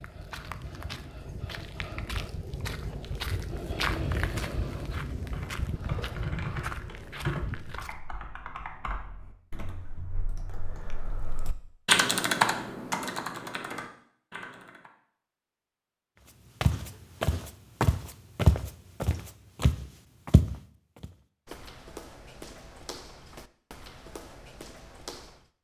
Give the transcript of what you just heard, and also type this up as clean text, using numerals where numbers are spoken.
(no speech)